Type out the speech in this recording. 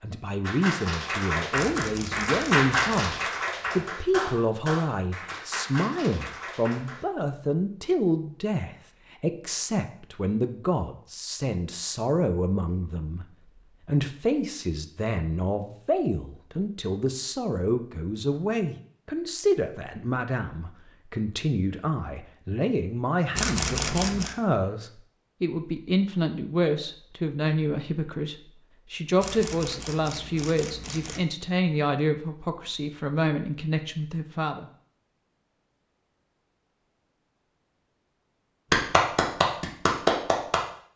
and by reason of being always young in heart, the people of Hōrai smile from birth until death, except when the gods send sorrow among them, and faces then are veiled until the sorrow goes away. Consider then, Madame, continued I, laying my hand upon hers. It would be infinitely worse to have known you a hypocrite. She dropped her voice at the last few words, as if entertaining the idea of hypocrisy for a moment in connection with her father.